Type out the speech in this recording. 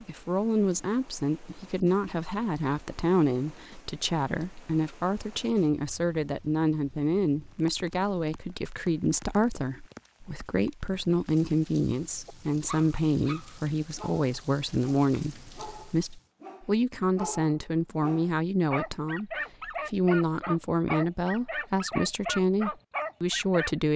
If Roland was absent, he could not have had half the town in to chatter, and if Arthur Channing asserted that none had been in, Mr. Galloway could give credence to Arthur. With great personal inconvenience, and some pain, for he was always worse in the morning. Will you condescend to inform me how you know it, Tom? If you will not inform Annabel, asked Mr. Channing. He was sure to do